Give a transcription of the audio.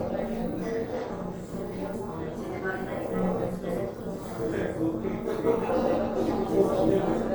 (no speech)